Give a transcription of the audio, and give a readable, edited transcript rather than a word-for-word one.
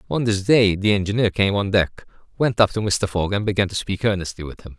On this day, the engineer came on deck, went up to Mr. Fogg and began to speak earnestly with him.